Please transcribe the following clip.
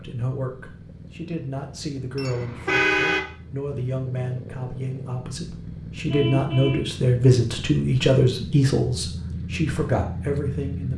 in her work. She did not see the girl in front, nor the young man copying opposite. She did not notice their visits to each other's easels. She forgot everything in the